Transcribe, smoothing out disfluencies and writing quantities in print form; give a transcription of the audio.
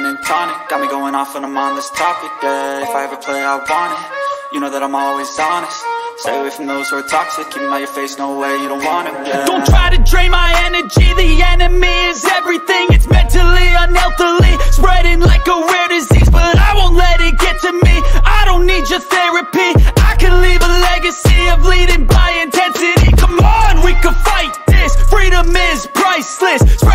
and tonic got me going off when I'm on this topic, yeah. If I ever play, I want it. You know that I'm always honest. Stay away from those who are toxic. Keep them out your face, no way, you don't want them, yeah. Don't try to drain my energy. The enemy is everything. It's mentally, unhealthily, spreading like a rare disease. But I won't let it get to me. I don't need your therapy. I can leave a legacy of leading by intensity. Come on, we can fight this. Freedom is priceless.